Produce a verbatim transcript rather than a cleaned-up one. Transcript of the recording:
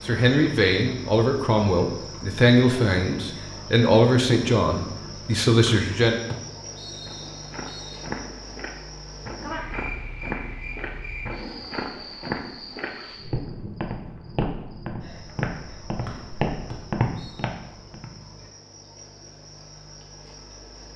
Sir Henry Vane, Oliver Cromwell, Nathaniel Fynes, and Oliver Saint John, the Solicitor General.